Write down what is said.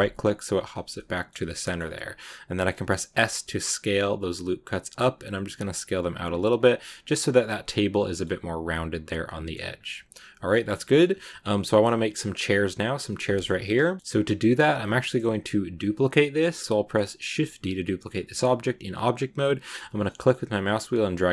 right click so it hops it back to the center there. And then I can press S to scale those loop cuts up, and I'm just going to scale them out a little bit just so that that table is a bit more rounded there on the edge. All right, that's good. So I want to make some chairs now, some chairs right here. So to do that, I'm actually going to duplicate this. So I'll press Shift D to duplicate this object in object mode. I'm going to click with my mouse wheel and drag